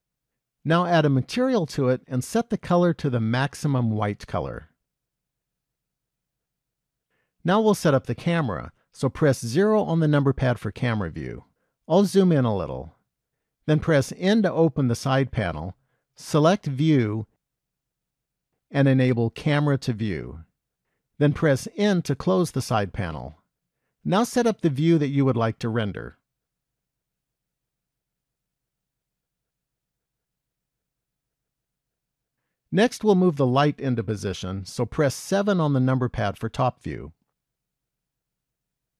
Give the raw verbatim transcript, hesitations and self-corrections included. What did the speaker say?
Now add a material to it and set the color to the maximum white color. Now we'll set up the camera, so press zero on the number pad for camera view. I'll zoom in a little. Then press N to open the side panel, select View, and enable Camera to View. Then press N to close the side panel. Now set up the view that you would like to render. Next, we'll move the light into position, so press seven on the number pad for top view.